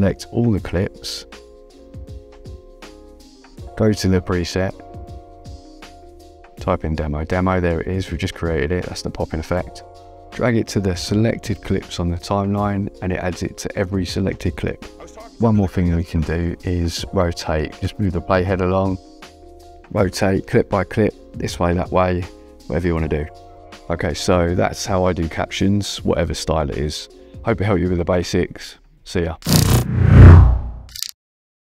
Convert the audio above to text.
select all the clips, go to the preset, type in demo, there it is, we've just created it, that's the popping effect. Drag it to the selected clips on the timeline and it adds it to every selected clip. One more thing we can do is rotate, just move the playhead along, rotate clip by clip, this way, that way, whatever you want to do. Okay, so that's how I do captions, whatever style it is. Hope it helped you with the basics. See ya.